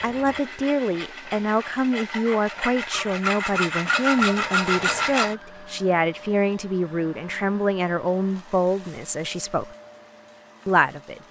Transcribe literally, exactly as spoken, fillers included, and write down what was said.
I love it dearly, and I'll come if you are quite sure nobody will hear me and be disturbed," she added, fearing to be rude and trembling at her own boldness as she spoke. "Glad of it.